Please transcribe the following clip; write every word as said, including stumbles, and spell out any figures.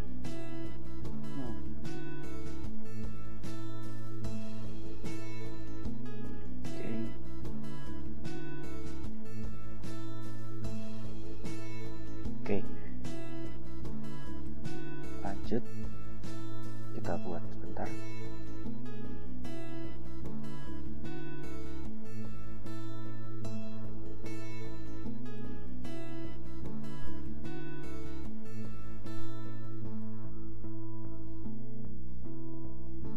Oke, lanjut kita buat sebentar.